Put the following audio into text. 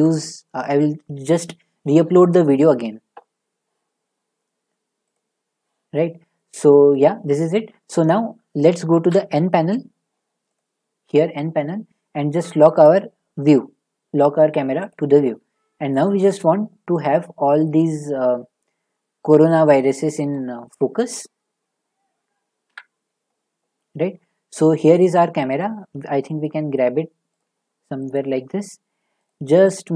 I will just re-upload the video again, right? So yeah, this is it. So now let's go to the N panel, here N panel, and just lock our view, lock our camera to the view. And now we just want to have all these coronaviruses in focus, right? So here is our camera. I think we can grab it somewhere like this. Just